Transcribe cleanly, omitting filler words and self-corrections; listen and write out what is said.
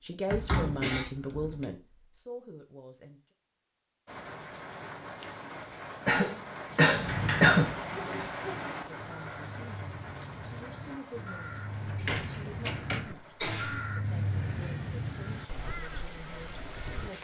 She gazed for a moment in bewilderment, saw who it was, and...